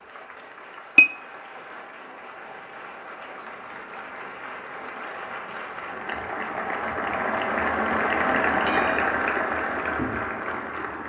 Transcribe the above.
(no speech)